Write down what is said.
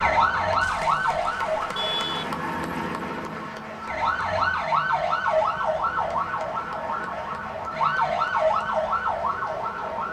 (no speech)